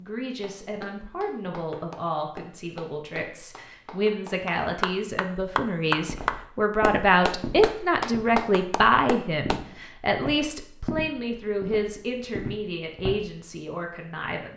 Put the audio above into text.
egregious and unpardonable of all conceivable tricks, whimsicalities, and buffooneries, were brought about, if not directly by him, at least plainly through his intermediate agency or connivance.